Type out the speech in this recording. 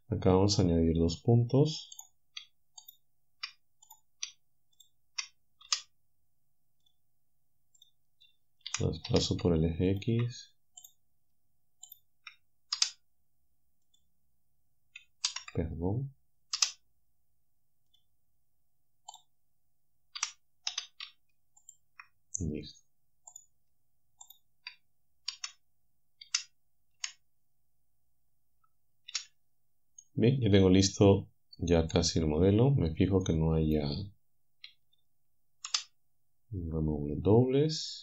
Acá vamos a añadir 2 puntos. Lo desplazo por el eje X. Perdón. Listo. Bien, ya tengo listo ya casi el modelo. Me fijo que no haya remover dobles.